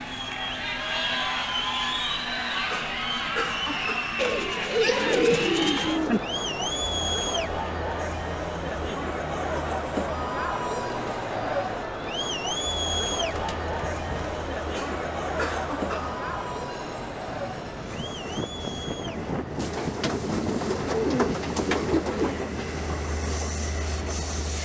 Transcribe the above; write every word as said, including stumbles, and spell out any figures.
(no speech)